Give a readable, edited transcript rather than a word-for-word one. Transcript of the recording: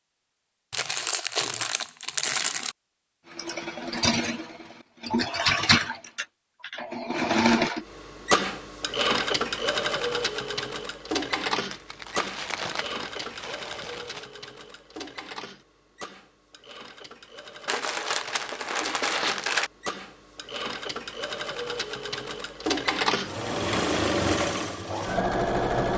(no speech)